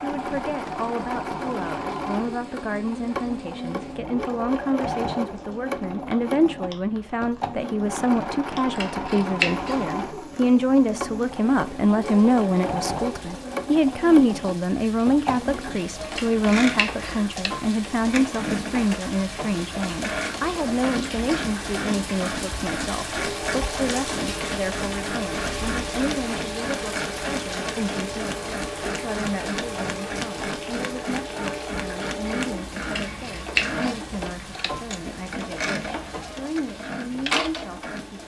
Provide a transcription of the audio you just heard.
You would forget all about school hours, roam about the gardens and plantations, get into long conversations with the workmen, and eventually, when he found that he was somewhat too casual to please his employer, he enjoined us to look him up and let him know when it was school time. He had come, he told them, a Roman Catholic priest to a Roman Catholic country, and had found himself a stranger in a strange land. I had no inclination to do anything with books myself. Books were lessons, therefore reclaimed, and if anyone could read a book with pleasure, Brother met with his own and there was much work to learn and meetings with other players, and a similar to fulfilling, I forget which, during which he amused himself as he